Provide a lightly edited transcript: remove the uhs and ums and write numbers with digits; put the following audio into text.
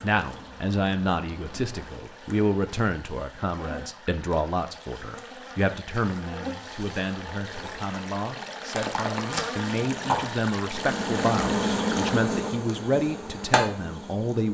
Now, as I am not egotistical, we will return to our comrades and draw lots for her." "You have determined, then, to abandon her to the common law?" said Carneades. He made each of them a respectful bow, which meant that he was ready to tell them all they